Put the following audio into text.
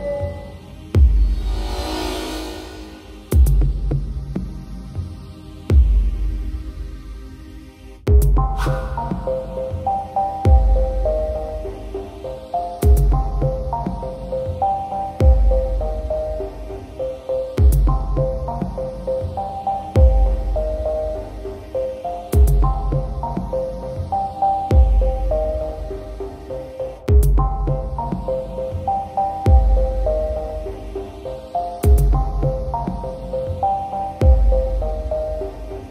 (no speech)